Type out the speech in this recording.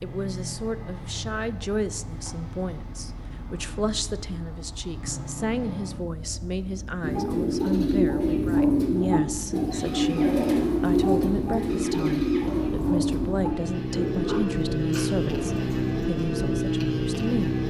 It was a sort of shy joyousness and buoyance, which flushed the tan of his cheeks, sang in his voice, made his eyes almost unbearably bright. "Yes," said she, "I told him at breakfast time that Mr. Blake doesn't take much interest in his servants. He leaves all such matters to me.